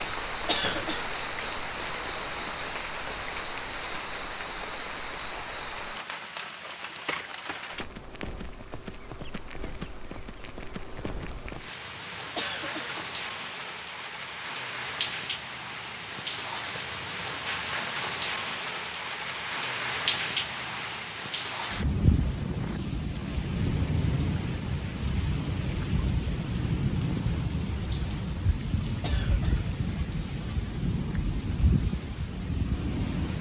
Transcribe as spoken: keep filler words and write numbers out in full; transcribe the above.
(no speech)